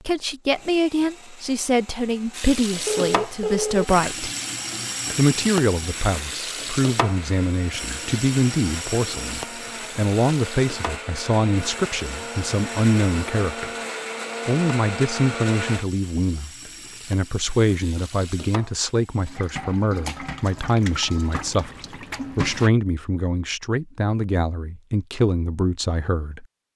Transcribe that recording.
Can she get me again? She said, turning piteously to Mr. Bright. The material of the palace proved on examination to be indeed porcelain, and along the face of it I saw an inscription in some unknown character. Only my disinclination to leave Weymouth, and a persuasion that if I began to slake my thirst for murder, my time machine might suffer, restrained me from going straight down the gallery and killing the brutes I heard.